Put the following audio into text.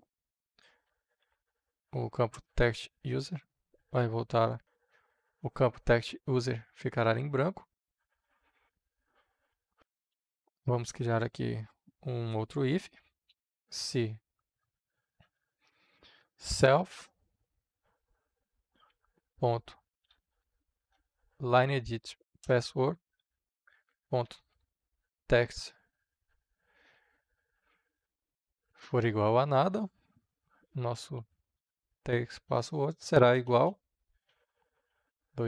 O campo text user vai voltar, o campo text user ficará em branco. Vamos criar aqui um outro if, se self.lineEdit password.text for igual a nada, nosso text password será igual